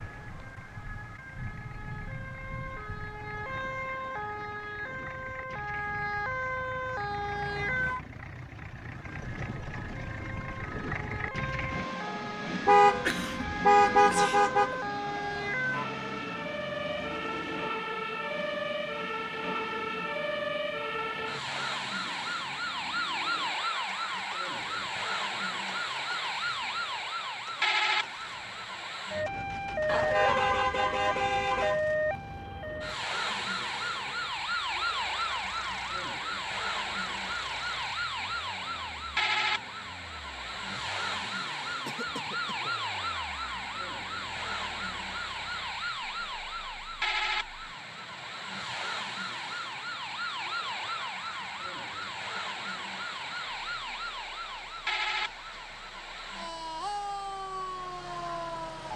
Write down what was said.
(no speech)